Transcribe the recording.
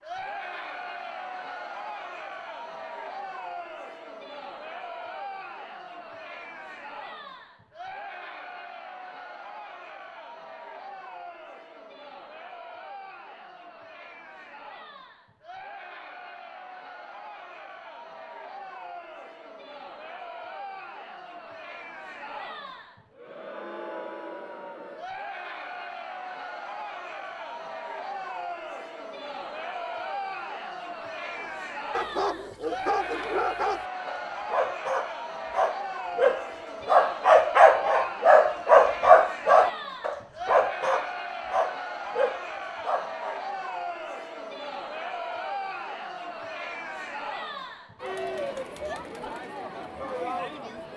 (no speech)